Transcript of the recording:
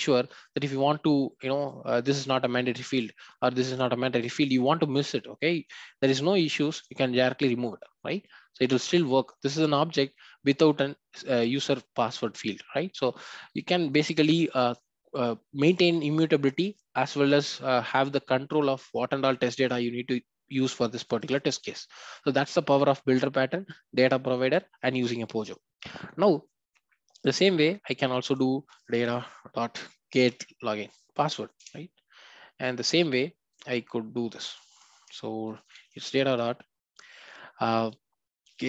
sure that if you want to, this is not a mandatory field or this is not a mandatory field, you want to miss it, okay? There is no issues, you can directly remove it, right? So it will still work. This is an object without a user password field, right? So you can basically maintain immutability as well as have the control of what and all test data you need to use for this particular test case. So that's the power of builder pattern, data provider, and using a POJO. Now, the same way, I can also do data.get login password, right? And the same way, I could do this. So it's data.get